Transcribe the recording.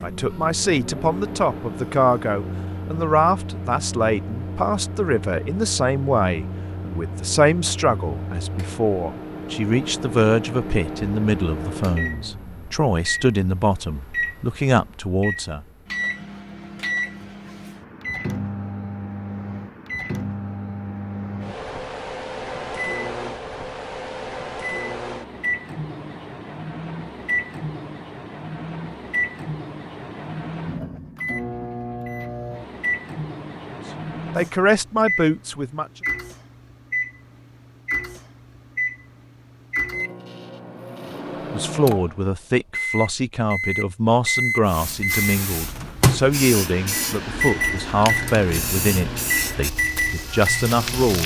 I took my seat upon the top of the cargo, and the raft, thus laden, passed the river in the same way, and with the same struggle as before. She reached the verge of a pit in the middle of the foams. Troy stood in the bottom, looking up towards her. They caressed my boots with much... was floored with a thick, flossy carpet of moss and grass intermingled, so yielding that the foot was half buried within it, with just enough rule